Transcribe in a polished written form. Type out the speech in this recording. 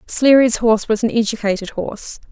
Sleary's horse was an educated horse.